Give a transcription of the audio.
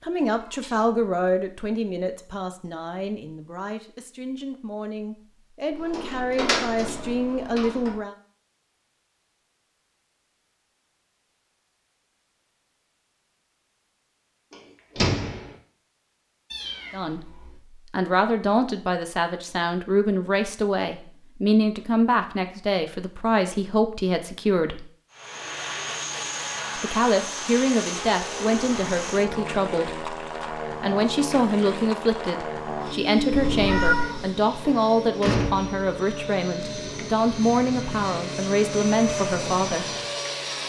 Coming up Trafalgar Road at 20 minutes past 9 in the bright, astringent morning, Edwin carried by a string a little round. Done. And rather daunted by the savage sound, Reuben raced away, meaning to come back next day for the prize he hoped he had secured. The Caliph, hearing of his death, went into her greatly troubled, and when she saw him looking afflicted, she entered her chamber, and doffing all that was upon her of rich raiment, donned mourning apparel, and raised lament for her father.